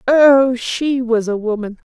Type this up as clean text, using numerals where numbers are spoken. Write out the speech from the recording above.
Oh, she was a woman.